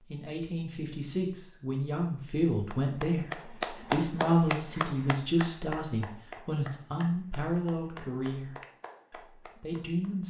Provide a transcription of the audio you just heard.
In 1856, when young Field went there, this marvellous city was just starting on its unparalleled career. They doomed